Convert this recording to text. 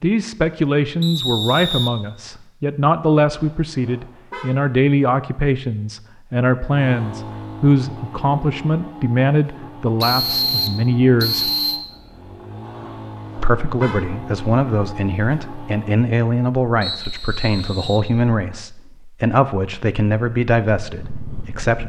These speculations were rife among us, yet not the less we proceeded in our daily occupations and our plans, whose accomplishment demanded the lapse of many years. Perfect liberty is one of those inherent and inalienable rights which pertain to the whole human race, and of which they can never be divested, except